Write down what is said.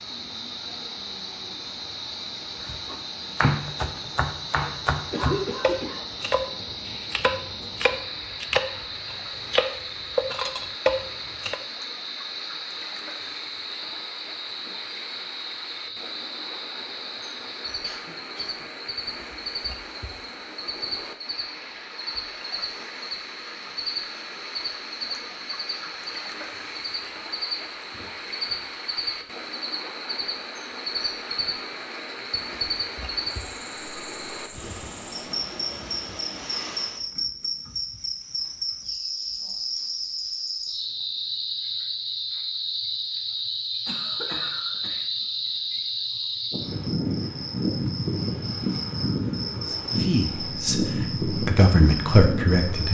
Fees, the government clerk corrected